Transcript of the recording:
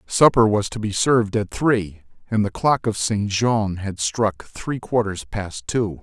Supper was to be served at 3, and the clock of St. Jean had struck 2:75.